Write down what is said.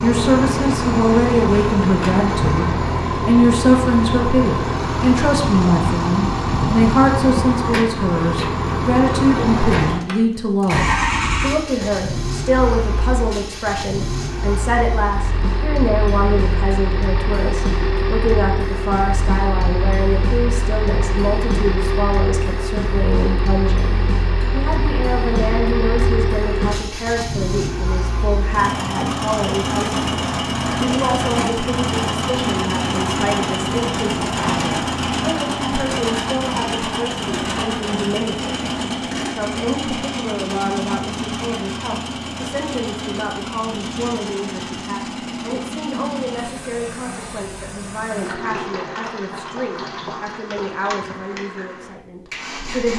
Your services have already awakened her gratitude, and your sufferings her pity. And trust me, my friend, in a heart so sensible as hers, gratitude and pity lead to love. He looked at her, still with a puzzled expression, and said at last, here and there wandered a peasant or a tourist, looking up at the far skyline where in the cool stillness a multitude of swallows kept circling and plunging. He had the air of a man who knows he is going to catch a Paris for a week when his full hat had fallen in contact. He also had a pretty suspicion that, in spite of this increased fashion, each person still had the diversity of something diminutive. From any particular alarm about Mr. Cullen's health, the symptoms did not recall his former dangerous attack, and it seemed only a necessary consequence that his violent passionate effort of strength, after many hours of unusual excitement, should have